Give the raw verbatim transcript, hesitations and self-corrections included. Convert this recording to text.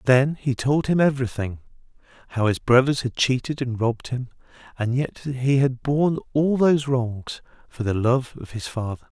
Then he told him everything, how his brothers had cheated and robbed him, and yet he had borne all those wrongs for the love of his father.